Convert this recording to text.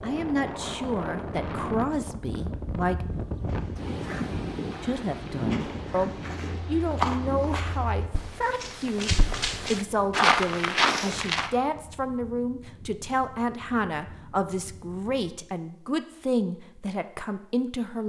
I am not sure that Crosby, should have done. Oh, you don't know how I thank you, exulted Billy as she danced from the room to tell Aunt Hannah of this great and good thing that had come into her